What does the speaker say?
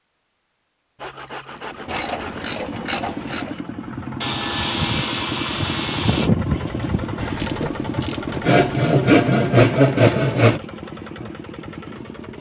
(no speech)